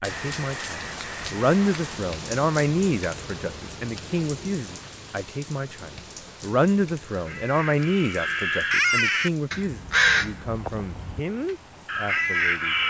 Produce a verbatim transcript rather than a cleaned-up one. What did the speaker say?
I take my child, run to the throne, and on my knees ask for justice, and the king refuses. I take my child, run to the throne, and on my knees ask for justice, and the king refuses. You come from him? Asked the lady.